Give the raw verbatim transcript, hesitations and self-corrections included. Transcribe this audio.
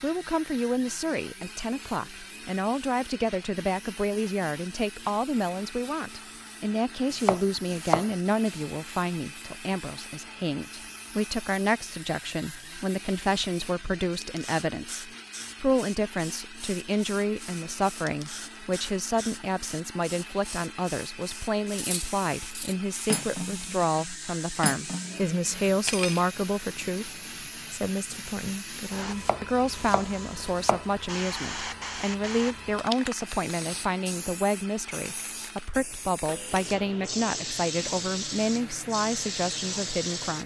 We will come for you in the Surrey at ten o'clock and all drive together to the back of Braley's yard and take all the melons we want. In that case, you will lose me again, and none of you will find me till Ambrose is hanged." We took our next objection when the confessions were produced in evidence. Cruel indifference to the injury and the suffering which his sudden absence might inflict on others was plainly implied in his secret withdrawal from the farm. "Is Miss Hale so remarkable for truth?" said Mister Thornton bitterly. The girls found him a source of much amusement, and relieved their own disappointment at finding the Wegg mystery a pricked bubble by getting McNutt excited over many sly suggestions of hidden crime.